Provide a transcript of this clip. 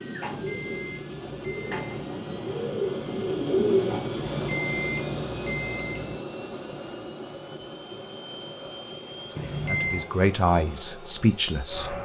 Out of his great eyes, speechless,